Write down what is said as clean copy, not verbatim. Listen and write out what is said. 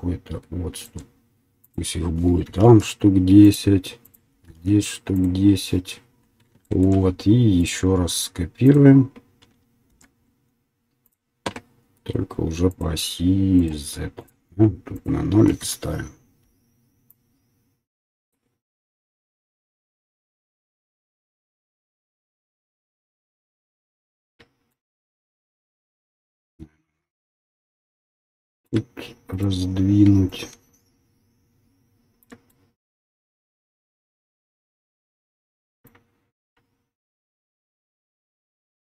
какой-то отступ. Если будет там штук 10, здесь штук 10. Вот, и еще раз скопируем. Только уже по оси Z. Ну, тут на 0 ставим. Тут раздвинуть.